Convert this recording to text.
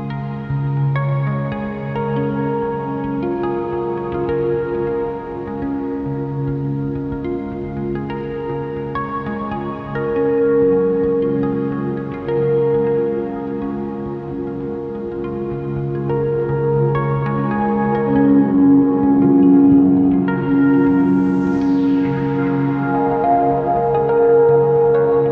(no speech)